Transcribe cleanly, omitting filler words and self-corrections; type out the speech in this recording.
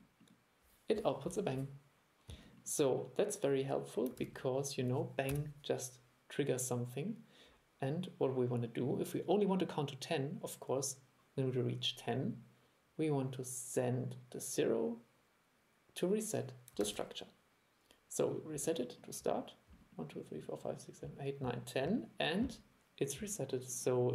it outputs a bang. So that's very helpful because, you know, bang just triggers something. And what we want to do, if we only want to count to 10, of course, in order to reach 10, we want to send the 0 to reset the structure. So reset it to start. 1, 2, 3, 4, 5, 6, 7, 8, 9, 10, and it's resetted. So